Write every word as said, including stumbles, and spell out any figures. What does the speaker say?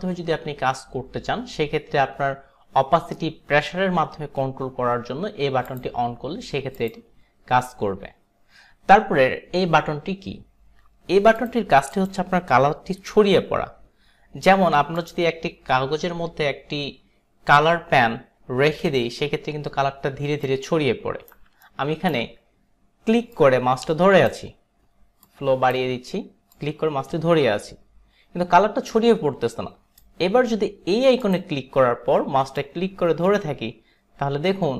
মাধ্যমে যদি আপনি কাজ করতে চান সেক্ষেত্রে আপনার অপাসিটি প্রেসারের মাধ্যমে কন্ট্রোল করার জন্য এই বাটনটি অন করলে সেক্ষেত্রে এটি কাজ করবে। তারপরে এই বাটনটি কি? এই বাটনটির কাজটি হচ্ছে আপনার কালারটি ছড়িয়ে পড়া। যেমন আমরা যদি একটি কাগজের মধ্যে একটি কালার প্যান রেখে দিই সেক্ষেত্রে কিন্তু কালারটা ধীরে ধীরে ছড়িয়ে পড়ে। আমি এখানে ক্লিক করে মাউসটা ধরে আছি, ফ্লো বাড়িয়ে দিচ্ছি, ক্লিক করে মাউসটি ধরে আছি, কিন্তু কালারটা ছড়িয়ে পড়তেছে না। এবার যদি এই আইকনে ক্লিক করার পর মাউসটা ক্লিক করে ধরে থাকি তাহলে দেখুন